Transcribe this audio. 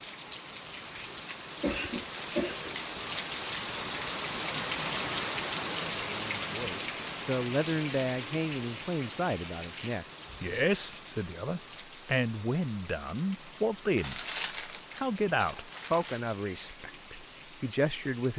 The leathern bag hanging in plain sight about his neck. Yes, said the other. And when done, what then? I'll get out. Token of respect. He gestured with